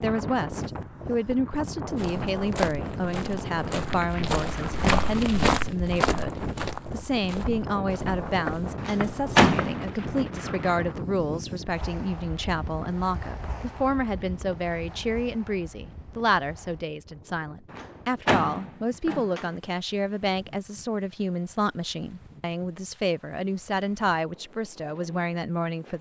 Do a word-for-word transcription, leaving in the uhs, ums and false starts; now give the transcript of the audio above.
There was West, who had been requested to leave Haileybury owing to his habit of borrowing horses and attending meets in the neighbourhood, the same being always out of bounds and necessitating a complete disregard of the rules respecting evening chapel and lock-up. The former had been so very cheery and breezy, the latter so dazed and silent. After all, most people look on the cashier of a bank as a sort of human slot machine. With disfavour a new satin tie which Bristow was wearing that morning for